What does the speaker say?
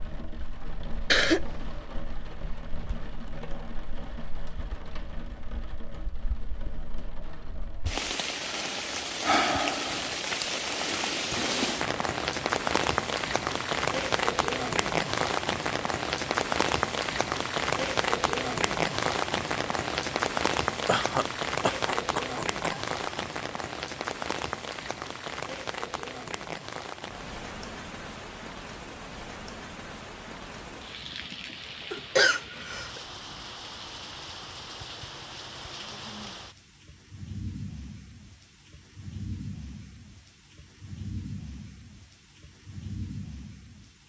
(no speech)